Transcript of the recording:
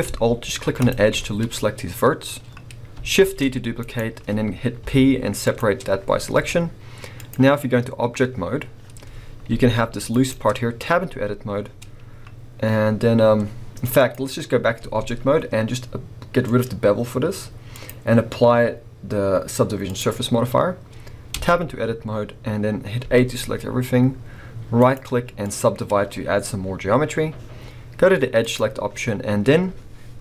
Shift-Alt, just click on an edge to loop select these verts. Shift-D to duplicate, and then hit P and separate that by selection. Now if you go into object mode, you can have this loose part here, tab into edit mode, and then in fact, let's just go back to object mode and just get rid of the bevel for this and apply the subdivision surface modifier. Tab into edit mode and then hit A to select everything. Right click and subdivide to add some more geometry. Go to the edge select option and then